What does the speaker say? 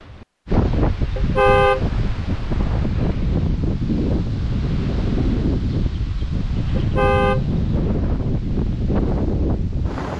(no speech)